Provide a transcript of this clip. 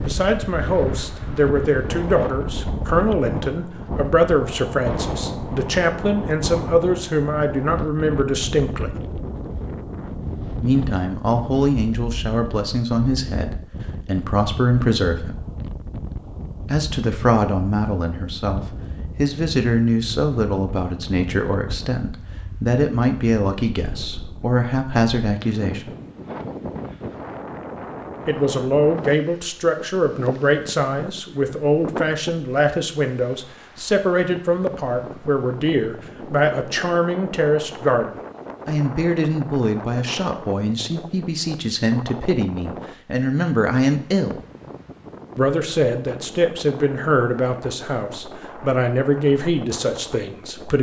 Besides my host, there were their 2 daughters, Colonel Linton, a brother of Sir Francis, the chaplain, and some others whom I do not remember distinctly. Meantime, all holy angels shower blessings on his head, and prosper and preserve him. As to the fraud on Madeline herself, his visitor knew so little about its nature or extent that it might be a lucky guess, or a haphazard accusation. It was a low, gabled structure of no great size, with old-fashioned lattice windows separated from the park, where were deer, by a charming terraced garden. I am bearded and bullied by a shop boy, and she beseeches him to pity me, and remember I am ill. Brother said that steps had been heard about this house, but I never gave heed to such things, putting